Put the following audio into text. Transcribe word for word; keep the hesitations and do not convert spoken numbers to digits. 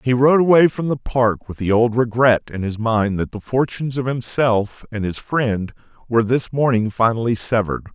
He rode away from the park with the old regret in his mind that the fortunes of himself and his friend were this morning finally severed.